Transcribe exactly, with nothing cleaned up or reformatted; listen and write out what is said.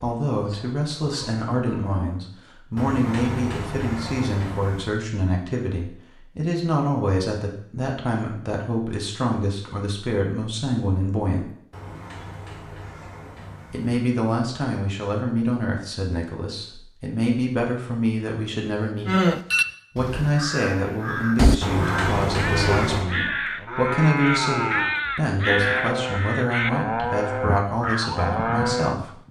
Although, to restless and ardent minds, morning may be the fitting season for exertion and activity, it is not always at the, that time that hope is strongest or the spirit most sanguine and buoyant. "It may be the last time we shall ever meet on earth," said Nicholas. "It may be better for me that we should never meet. What can I say that will induce you to pause at this last moment? What can I do to save you? Then there's the question whether I might have brought all this about myself.